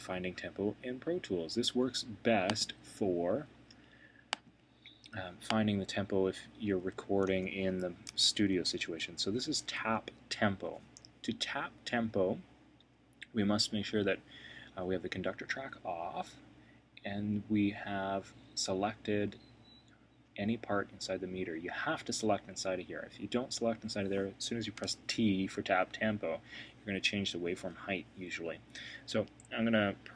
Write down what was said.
finding tempo in Pro Tools. This works best for finding the tempo if you're recording in the studio situation. So this is tap tempo. To tap tempo, we must make sure that we have the conductor track off and we have selected any part inside the meter. You have to select inside of here. If you don't select inside of there, as soon as you press T for tap tempo, you're going to change the waveform height usually. So I'm going to